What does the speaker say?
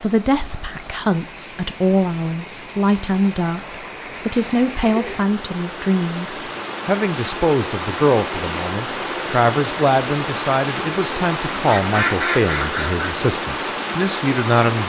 For the Death Pack hunts at all hours, light and dark. It is no pale phantom of dreams. Having disposed of the girl for the moment, Travers Gladwin decided it was time to call Michael Phelan to his assistance. This you did not